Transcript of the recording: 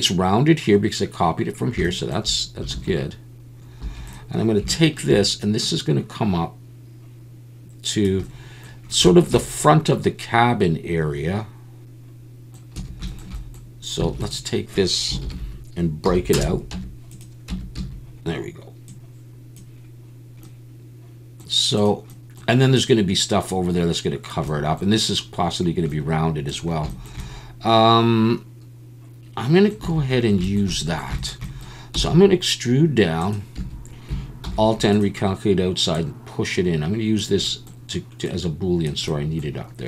It's rounded here because I copied it from here, so that's good. And I'm going to take this, and this is going to come up to sort of the front of the cabin area. So let's take this and break it out. There we go. So, and then there's going to be stuff over there that's going to cover it up, and this is possibly going to be rounded as well. I'm going to go ahead and use that. So I'm going to extrude down, Alt-N, recalculate outside, and push it in. I'm going to use this as a Boolean, so I need it up there.